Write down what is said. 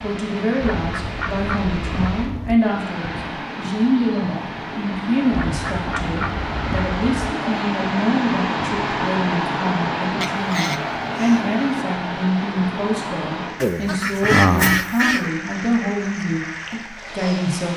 or to the very last, both on the trial and afterwards, Jean Delamont inhumanly struck to it that at least the Queen had known about the trip to William Tom at the time, and had in fact been in close guard, and saw the Harley and the whole view gave himself